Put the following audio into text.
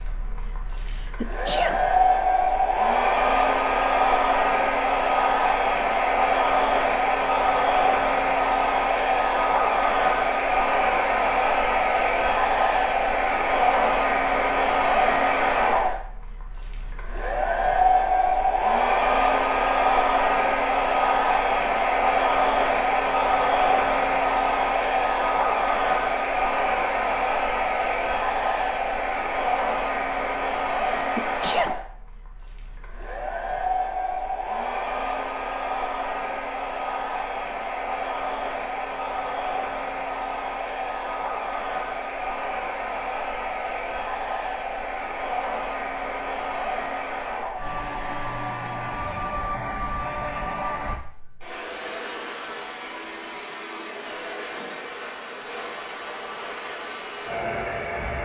(no speech)